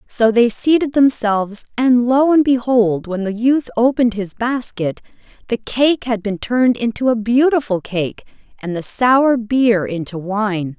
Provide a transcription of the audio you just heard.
So they seated themselves, and lo and behold, when the youth opened his basket, the cake had been turned into a beautiful cake, and the sour beer into wine.